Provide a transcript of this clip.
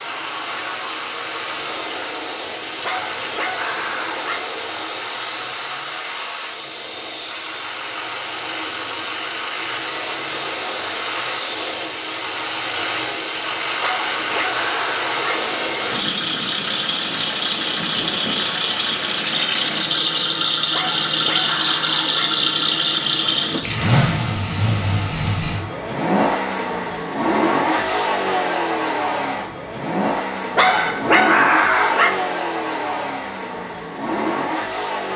(no speech)